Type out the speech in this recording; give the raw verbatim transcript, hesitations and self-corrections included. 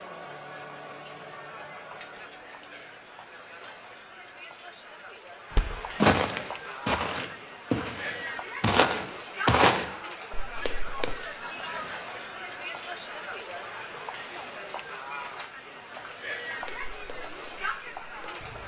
(no speech)